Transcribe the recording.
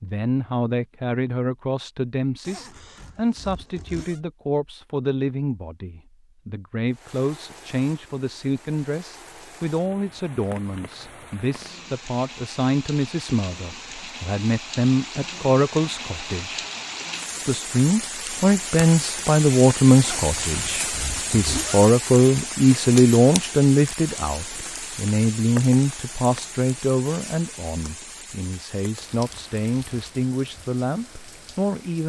then how they carried her across to Dempsey's and substituted the corpse for the living body. The grave clothes changed for the silken dress with all its adornments, this the part assigned to Mrs. Murdoch, who had met them at Coracle's cottage. The stream where it bends by the waterman's cottage, his coracle easily launched and lifted out, enabling him to pass straight over and on, in his haste not staying to extinguish the lamp, nor even